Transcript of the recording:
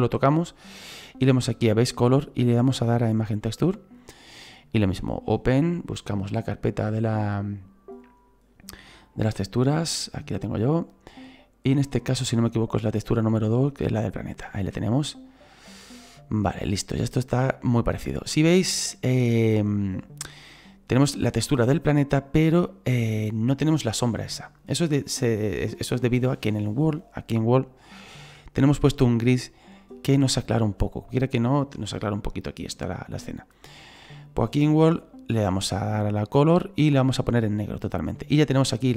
Lo tocamos y le damos aquí a Base Color y le damos a dar a Imagen Texture. Y lo mismo, Open, buscamos la carpeta de las texturas, aquí la tengo yo. Y en este caso, si no me equivoco, es la textura número 2, que es la del planeta. Ahí la tenemos. Vale, listo, ya esto está muy parecido. Si veis, tenemos la textura del planeta, pero no tenemos la sombra esa. Eso es debido a que en el World, aquí en World, tenemos puesto un gris que nos aclara un poco. Quiera que no, nos aclara un poquito. Aquí está la escena. Pues aquí en World le damos a dar a la Color y le vamos a poner en negro totalmente. Y ya tenemos aquí